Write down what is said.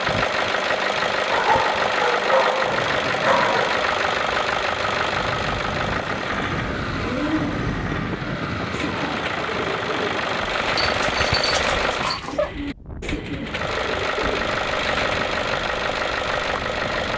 (no speech)